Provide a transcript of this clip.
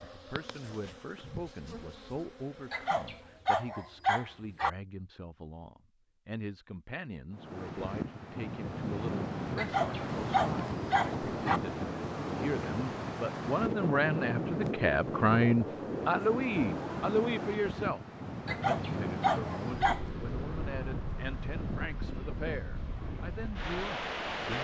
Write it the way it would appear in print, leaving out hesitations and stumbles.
The person who had first spoken was so overcome that he could scarcely drag himself along, and his companions were obliged to take him to a little restaurant close by. They pretended to hear them, but one of them ran after the cab, crying: "A louis for yourself!" I hesitated for a moment, when the woman added: "And 10 francs for the fare." I then drew up.